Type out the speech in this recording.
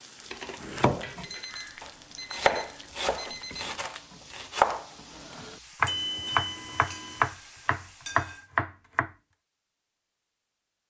(no speech)